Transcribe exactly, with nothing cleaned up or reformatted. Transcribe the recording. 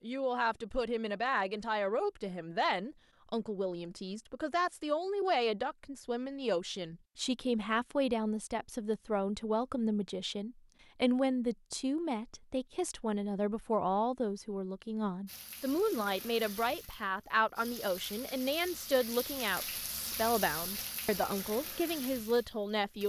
You will have to put him in a bag and tie a rope to him then, Uncle William teased, because that's the only way a duck can swim in the ocean. She came halfway down the steps of the throne to welcome the magician, and when the two met, they kissed one another before all those who were looking on. The moonlight made a bright path out on the ocean, and Nan stood looking out, spellbound. The uncle, giving his little nephew